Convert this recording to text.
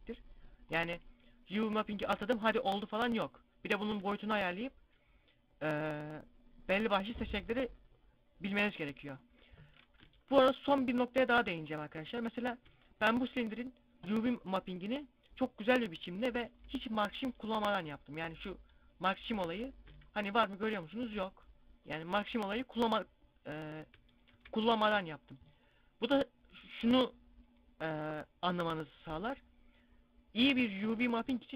Yani view mapping'i atadım, hadi oldu falan yok. Bir de bunun boyutunu ayarlayıp belli başlı seçenekleri bilmeniz gerekiyor. Bu arada son bir noktaya daha değineceğim arkadaşlar. Mesela ben bu silindirin UV mapping'ini çok güzel bir biçimde ve hiç markşim kullanmadan yaptım. Yani şu markşim olayı hani var mı görüyor musunuz? Yok. Yani markşim olayı kullanmadan yaptım. Bu da şunu anlamanızı sağlar. İyi bir UV mapping için